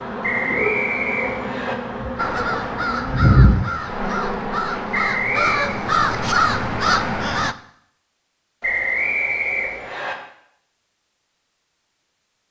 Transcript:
(no speech)